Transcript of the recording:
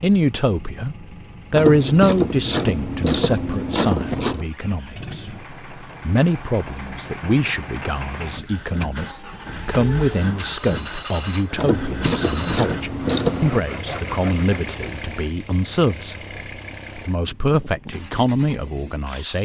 In utopia, there is no distinct and separate science of economics. Many problems that we should regard as economic come within the scope of utopian psychology. Embrace the common liberty to be unserviceable, the most perfect economy of organisation,